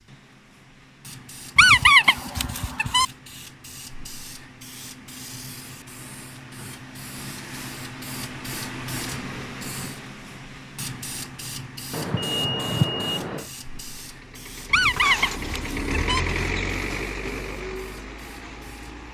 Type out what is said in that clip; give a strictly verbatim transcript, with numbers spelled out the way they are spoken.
(no speech)